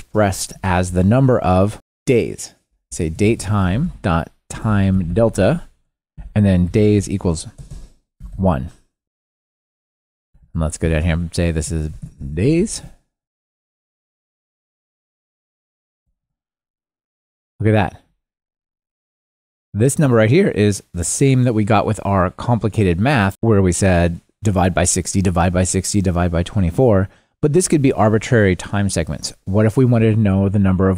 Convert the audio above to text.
expressed as the number of days. Say date time dot time delta, and then days equals 1. And let's go down here and say this is days. Look at that. This number right here is the same that we got with our complicated math where we said divide by 60, divide by 60, divide by 24. But this could be arbitrary time segments. What if we wanted to know the number of